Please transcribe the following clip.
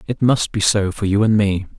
It must be so for you and me.